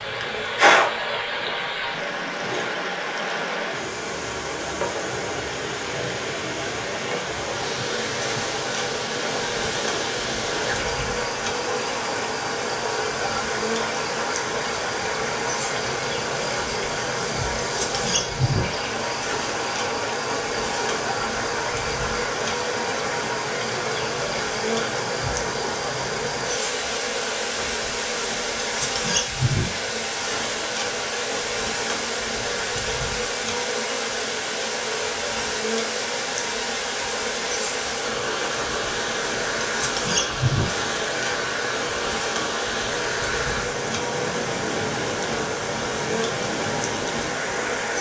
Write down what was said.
(no speech)